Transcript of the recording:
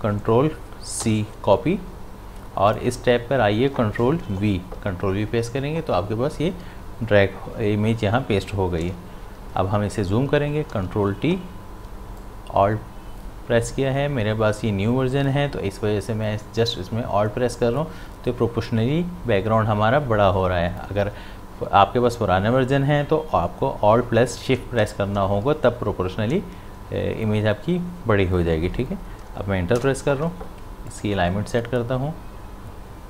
Control C copy, और इस tab पर आइए कंट्रोल V पेस्ट करेंगे तो आपके पास ये ड्रैग इमेज यहाँ पेस्ट हो गई है। अब हम इसे जूम करेंगे, कंट्रोल T, ऑल्ट प्रेस किया है, मेरे पास ये न्यू वर्जन है तो इस वजह से मैं जस्ट इसमें ऑल्ट प्रेस कर रहा हूँ तो प्रोपोर्शनली बैकग्राउंड हमारा बड़ा हो रहा है। अगर आपके पास पुराना वर्जन है तो आपको ऑल्ट प्लस शिफ्ट प्रेस करना होगा, तब प्रोपोर्शनली इमेज आपकी बड़ी हो जाएगी। ठीक है, अब मैं एंटर प्रेस कर रहा हूँ, इसकी अलाइनमेंट सेट करता हूँ,